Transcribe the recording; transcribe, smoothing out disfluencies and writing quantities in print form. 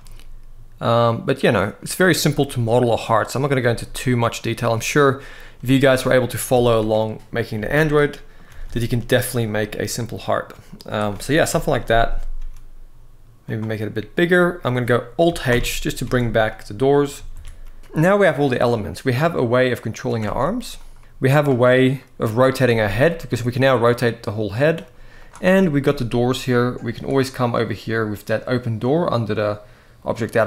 But you know, it's very simple to model a heart, so I'm not going to go into too much detail. I'm sure if you guys were able to follow along making the android, that you can definitely make a simple heart. So yeah, something like that. Maybe make it a bit bigger. I'm going to go Alt-H just to bring back the doors. Now we have all the elements. We have a way of controlling our arms. We have a way of rotating our head, because we can now rotate the whole head. And we got the doors here. We can always come over here with that open door under the object